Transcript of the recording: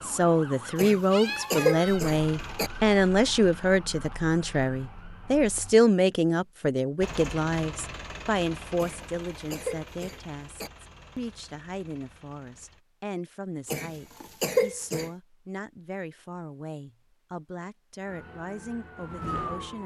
So the three rogues were led away, and unless you have heard to the contrary, they are still making up for their wicked lives by enforced diligence at their tasks. He reached a height in the forest, and from this height he saw, not very far away, a black turret rising over the ocean